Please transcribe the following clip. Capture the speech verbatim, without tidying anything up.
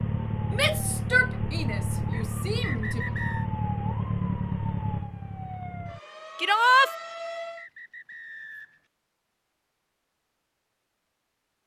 Mister Penis, you seem to be... Get off!